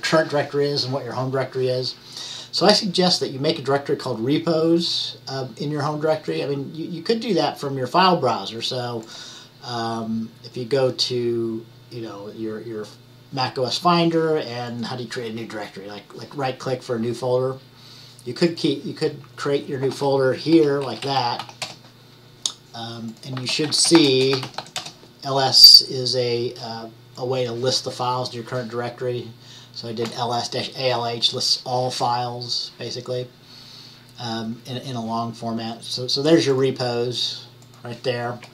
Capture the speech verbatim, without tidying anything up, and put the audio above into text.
current directory is and what your home directory is. So I suggest that you make a directory called repos uh, in your home directory. I mean, you, you could do that from your file browser. So um, if you go to, you know, your your Mac O S Finder, and how do you create a new directory? Like like right click for a new folder. You could keep you could create your new folder here like that, um, and you should see L S is a uh, a way to list the files in your current directory. So I did L S A L H, lists all files, basically, um, in, in a long format. So, so there's your repos right there.